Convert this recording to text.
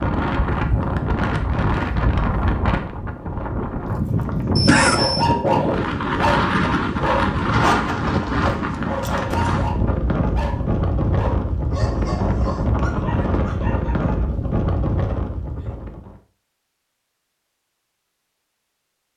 (no speech)